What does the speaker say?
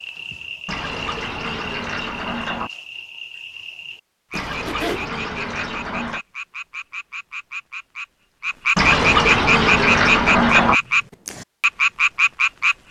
(no speech)